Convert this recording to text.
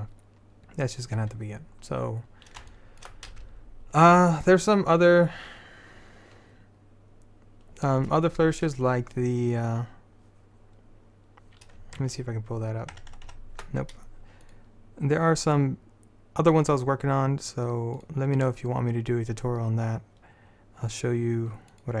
that's just gonna have to be it. So there's some other flourishes like the let me see if I can pull that up. Nope. There are some other ones I was working on, so let me know if you want me to do a tutorial on that. I'll show you what I